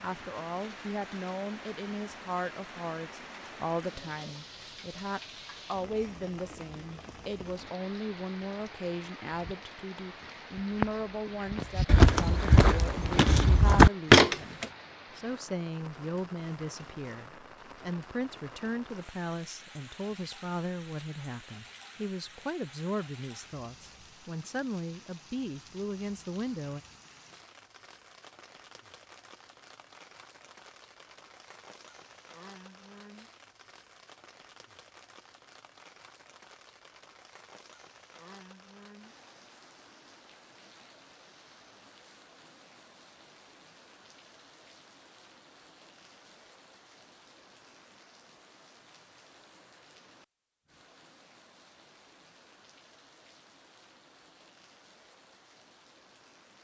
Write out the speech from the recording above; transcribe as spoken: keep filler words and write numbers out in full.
After all, he had known it in his heart of hearts all the time. It had always been the same. It was only one more occasion added to the innumerable ones that had gone before in which she had eluded him. So saying, the old man disappeared, and the Prince returned to the palace and told his father what had happened. He was quite absorbed in these thoughts, when suddenly a bee flew against the window.